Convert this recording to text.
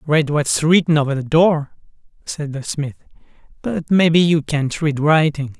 "Read what's written over the door," said the smith, "but maybe you can't read writing."